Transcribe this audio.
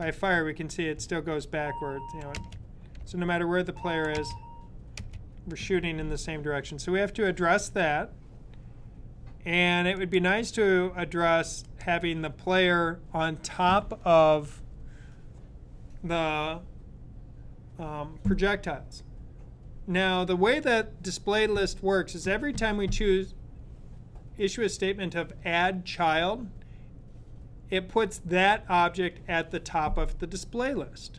By fire, we can see it still goes backwards. You know, so no matter where the player is, we're shooting in the same direction. So we have to address that. And it would be nice to address having the player on top of the projectiles. Now, the way that display list works is every time we issue a statement of add child, it puts that object at the top of the display list.